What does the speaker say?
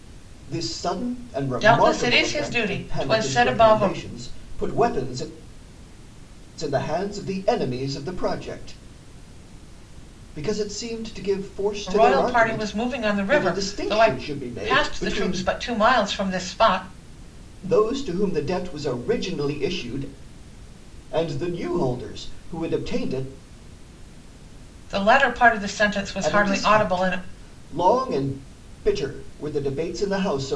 This sudden and remarkable doubtless it is his duty to have set above them. Put weapons in the hands of the enemies of the project. Because it seemed to give force to the royal party was moving on the river, though I passed the troops but 2 miles from this spot. Those to whom the debt was originally issued, and the new holders who had obtained it. The latter part of the sentence was hardly audible, and long and bitter were the debates in the House